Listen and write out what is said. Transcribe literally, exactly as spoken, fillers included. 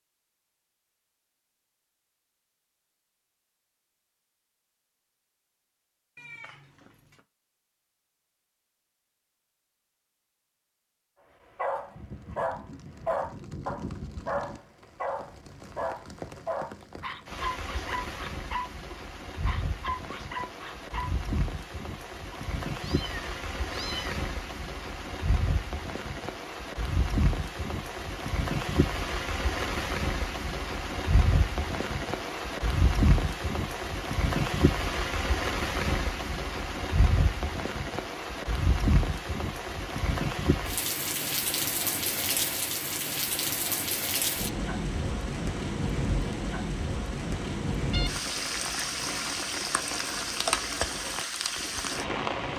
(no speech)